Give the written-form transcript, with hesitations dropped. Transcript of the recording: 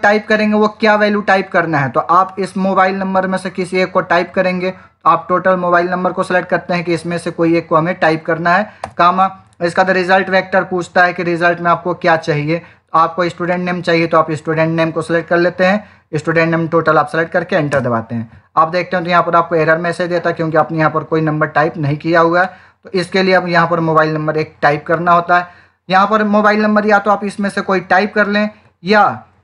Type करेंगे वो क्या वैल्यू टाइप करना है, तो आप इस मोबाइल नंबर में से किसी एक को टाइप करेंगे। आप टोटल मोबाइल नंबर को सेलेक्ट करते हैं कि इसमें से कोई एक को हमें टाइप करना है, कामा। इसका रिजल्ट वेक्टर पूछता है कि रिजल्ट में आपको क्या चाहिए। आपको स्टूडेंट नेम चाहिए तो आप स्टूडेंट नेम को सिलेक्ट कर लेते हैं। स्टूडेंट नेम टोटल आप सेलेक्ट करके एंटर दबाते हैं। आप देखते हैं तो यहाँ पर आपको एरर मैसेज देता है क्योंकि आपने यहाँ पर कोई नंबर टाइप नहीं किया हुआ है। तो इसके लिए अब यहाँ पर मोबाइल नंबर एक टाइप करना होता है। यहाँ पर मोबाइल नंबर या तो आप इसमें से कोई टाइप कर लें या